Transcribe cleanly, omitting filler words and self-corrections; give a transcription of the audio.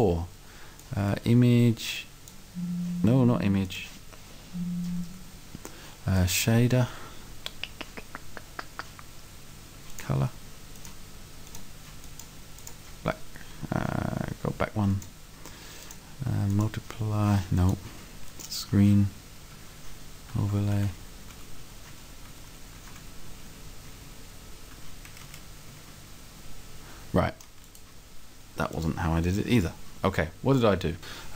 image, no, not image, shader, color, black, go back one, multiply, no, screen, overlay, right, that wasn't how I did it either. Okay, what did I do?